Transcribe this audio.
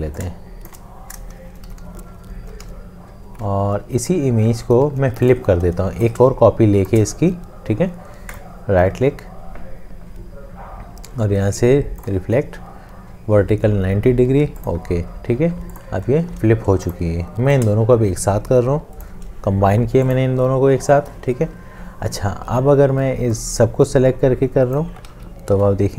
लेते हैं और इसी इमेज को मैं फ्लिप कर देता हूँ, एक और कॉपी लेके इसकी, ठीक है, राइट क्लिक और यहाँ से रिफ्लेक्ट वर्टिकल 90 डिग्री, ओके, ठीक है। अब ये फ्लिप हो चुकी है। मैं इन दोनों को अब एक साथ कर रहा हूँ, कंबाइन किया मैंने इन दोनों को एक साथ, ठीक है। अच्छा, अब अगर मैं इस सबको सेलेक्ट करके कर रहा हूँ तो अब आप देखिए